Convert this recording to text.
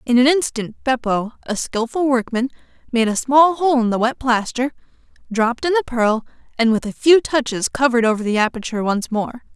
In an instant, Beppo, a skillful workman, made a small hole in the wet plaster, dropped in the pearl, and with a few touches covered over the aperture once more.